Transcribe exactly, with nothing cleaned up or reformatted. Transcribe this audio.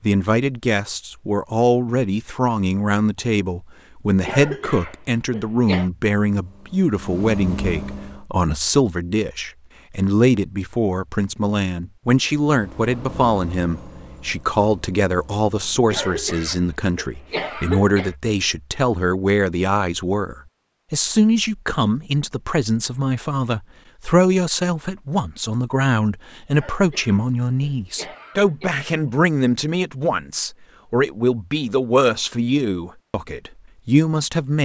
The invited guests were already thronging round the table when the head cook entered the room bearing a beautiful wedding cake on a silver dish, and laid it before Prince Milan. When she learnt what had befallen him, she called together all the sorceresses in the country, in order that they should tell her where the eyes were. "As soon as you come into the presence of my father, throw yourself at once on the ground and approach him on your knees. Go back and bring them to me at once, or it will be the worse for you. Pocket, you must have made